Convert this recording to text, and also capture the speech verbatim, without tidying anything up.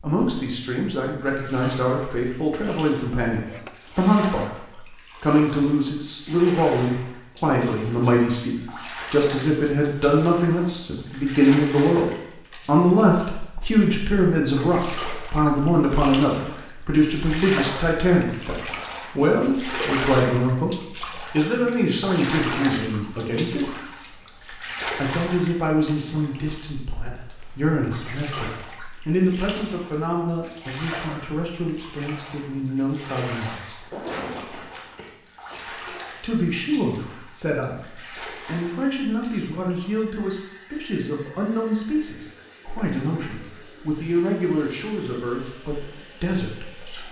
Amongst these streams I recognized our faithful traveling companion, the Hansbach, coming to lose its little volume quietly in the mighty sea, just as if it had done nothing else since the beginning of the world. On the left, huge pyramids of rock, piled one upon another, produced a prodigious titanic effect. Well, replied my uncle, is there any scientific reason against it? I felt as if I was in some distant planet, Uranus, Neptune, and in the presence of phenomena of which my terrestrial experience gave me no cognizance. To be sure, said I, and why should not these waters yield to us fishes of unknown species? Quite an ocean, with the irregular shores of Earth, but desert.